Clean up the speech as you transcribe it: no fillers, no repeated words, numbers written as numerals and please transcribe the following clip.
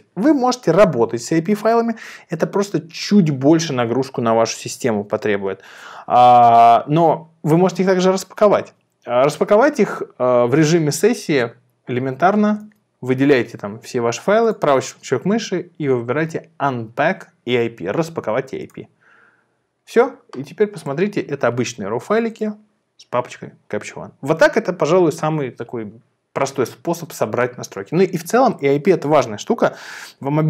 Вы можете работать с API-файлами, это просто чуть больше нагрузку на вашу систему потребует. Но вы можете их также распаковать. Распаковать их в режиме сессии элементарно. Выделяете там все ваши файлы, правый щелчок мыши, и вы выбираете Unpack EIP, распаковать EIP. Все, и теперь посмотрите, это обычные RAW-файлики с папочкой Capture One. Вот так это, пожалуй, самый такой простой способ собрать настройки. Ну и в целом EIP это важная штука.